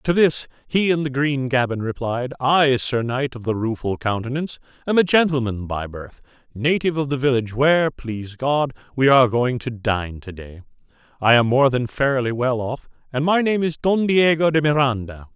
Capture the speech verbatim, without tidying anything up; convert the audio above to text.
To this he in the green gaban replied, I, Sir Knight of the Rueful Countenance, am a gentleman by birth, native of the village where, please God, we are going to dine today. I am more than fairly well off, and my name is Don Diego de Miranda.